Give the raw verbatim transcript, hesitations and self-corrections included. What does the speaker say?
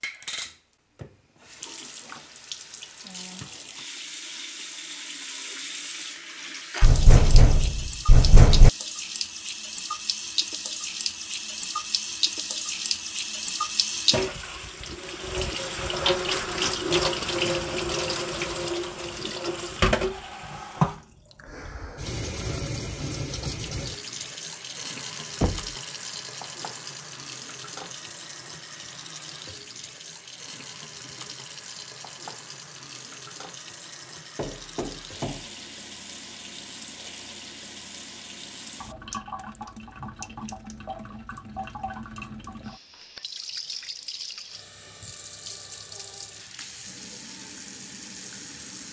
(no speech)